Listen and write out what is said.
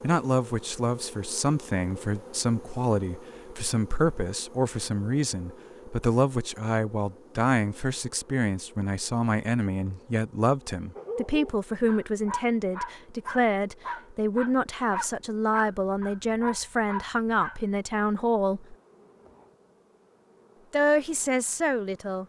Do not love which loves for something, for some quality, for some purpose, or for some reason, but the love which I, while dying, first experienced when I saw my enemy and yet loved him. The people for whom it was intended declared they would not have such a libel on their generous friend hung up in their town hall. Though he says so little,